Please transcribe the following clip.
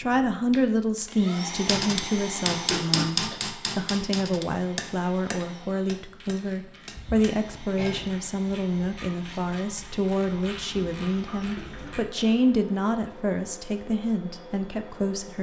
tried 100 little schemes to get him to herself in mind: the hunting of a wild flower or a four-leaved clover, or the exploration of some little nook in the forest toward which she would lead him. But Jane did not at first take the hint, and kept close at her